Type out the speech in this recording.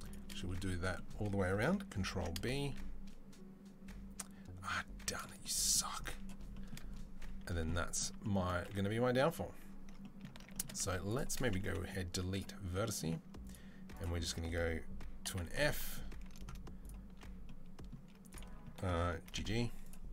So we'll do that all the way around. Control B. Ah, darn it, you suck. And then that's going to be my downfall. So let's maybe go ahead, delete vertice, and we're just going to go to an F. GG.